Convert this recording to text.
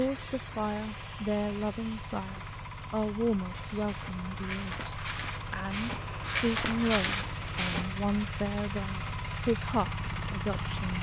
Towards the fire their loving sire, our warmest welcome deals, and, speaking low on one fair day, his heart's adoption